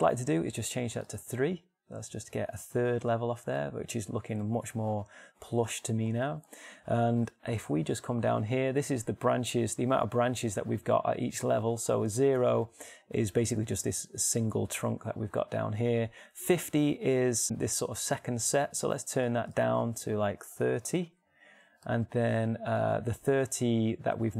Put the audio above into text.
I'd like to do is just change that to 3. Let's just get a 3rd level off there, which is looking much more plush to me now. And if we just come down here, this is the branches, the amount of branches that we've got at each level. So 0 is basically just this single trunk that we've got down here. 50 is this sort of second set. So let's turn that down to like 30. And then the 30 that we've